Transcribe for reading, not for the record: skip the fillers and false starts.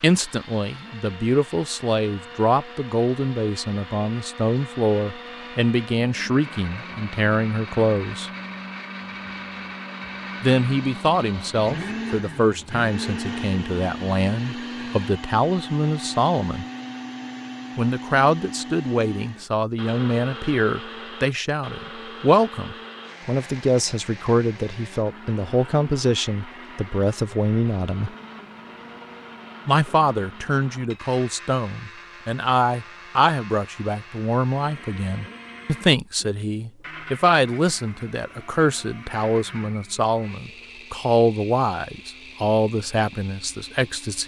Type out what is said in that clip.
Instantly, the beautiful slave dropped the golden basin upon the stone floor and began shrieking and tearing her clothes. Then he bethought himself, for the first time since he came to that land, of the talisman of Solomon. When the crowd that stood waiting saw the young man appear, they shouted, "Welcome!" One of the guests has recorded that he felt in the whole composition the breath of waning autumn. My father turned you to cold stone, and I have brought you back to warm life again. To think, said he, if I had listened to that accursed talisman of Solomon, called the lies, all this happiness, this ecstasy,